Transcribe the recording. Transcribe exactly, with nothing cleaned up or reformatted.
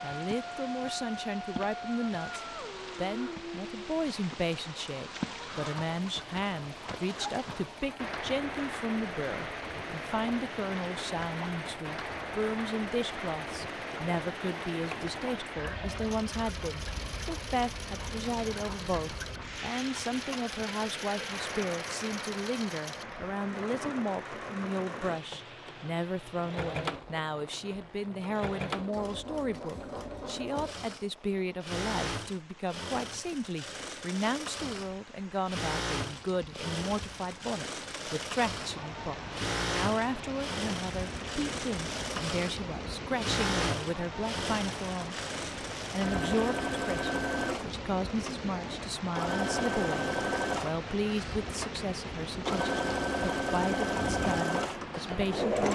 A little more sunshine to ripen the nut. Then not a boy's impatient shake, but a man's hand reached up to pick it gently from the burr and find the kernel sounding sweet. Brooms and dishcloths never could be as distasteful as they once had been, for Beth had presided over both, and something of her housewifely spirit seemed to linger around the little mop in the old brush, never thrown away. Now, if she had been the heroine of a moral storybook, she ought at this period of her life to have become quite saintly, renounced the world and gone about being good in a mortified bonnet, with cracks in her pocket. An hour afterward, her mother peeped in, and there she was, scratching away with her black pinafore on, and an absorbed expression which caused Missus March to smile and slip away, well pleased with the success of her suggestion, but quite at this time as patient